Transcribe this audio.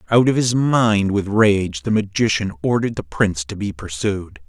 Out of his mind with rage, the magician ordered the prince to be pursued.